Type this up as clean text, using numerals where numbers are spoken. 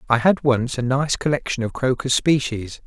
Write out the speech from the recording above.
I had once a nice collection of crocus species,